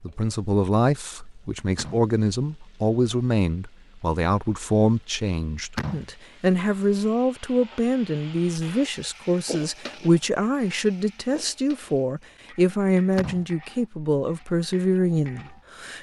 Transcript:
the principle of life, which makes organism, always remained, while the outward form changed. And have resolved to abandon these vicious courses, which I should detest you for, if I imagined you capable of persevering in.